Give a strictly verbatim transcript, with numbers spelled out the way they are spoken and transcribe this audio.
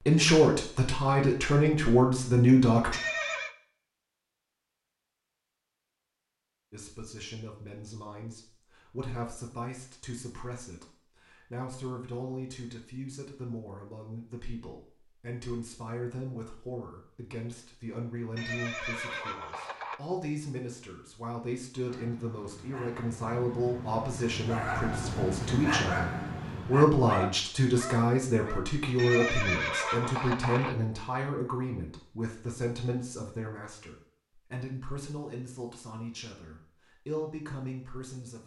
In short, the tide turning towards the new doctrine. Disposition of men's minds would have sufficed to suppress it, now served only to diffuse it the more among the people, and to inspire them with horror against the unrelenting persecutors. All these ministers, while they stood in the most irreconcilable opposition of principles to each other, were obliged to disguise their particular opinions and to pretend an entire agreement with the sentiments of their master, and in personal insults on each other, ill-becoming persons of